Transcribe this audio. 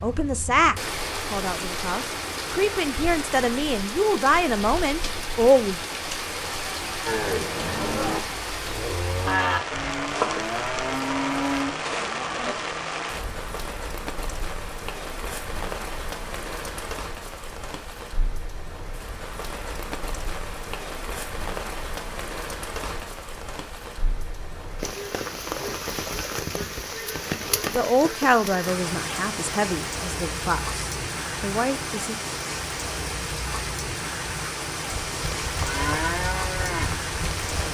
Open the sack, called out Zigglypuff. Creep in here instead of me and you will die in a moment. Oh. The old cattle driver was not half as heavy as Zigglypuff. The wife is...